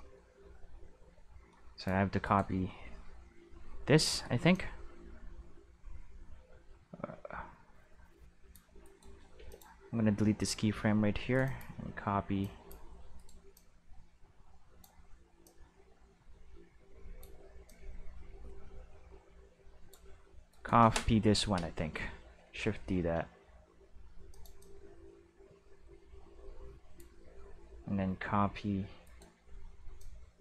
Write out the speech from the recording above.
So I have to copy this, I think. I'm gonna delete this keyframe right here and copy this one, I think. Shift D that. And then copy